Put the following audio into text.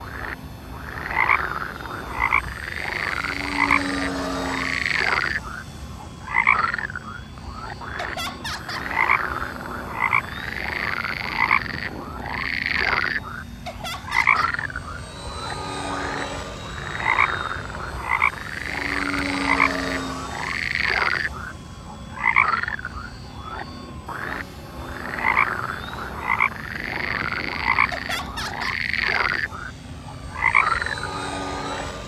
(no speech)